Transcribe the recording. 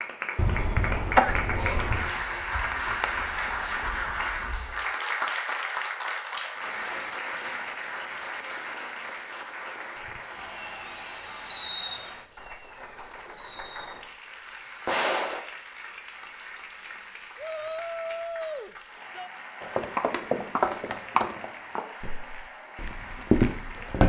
(no speech)